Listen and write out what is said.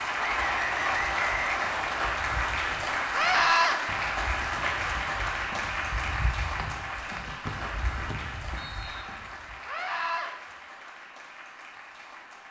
(no speech)